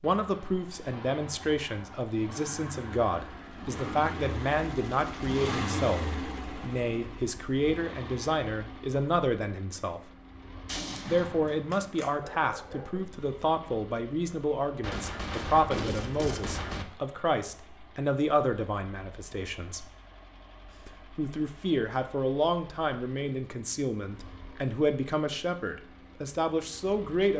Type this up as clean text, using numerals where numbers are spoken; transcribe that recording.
One of the proofs and demonstrations of the existence of God is the fact that man did not create himself, nay, his creator and designer is another than himself. Therefore it must be our task to prove to the thoughtful by reasonable arguments the prophethood of Moses, of Christ, and of the other divine manifestations, who through fear had for a long time remained in concealment, and who had become a shepherd, established so great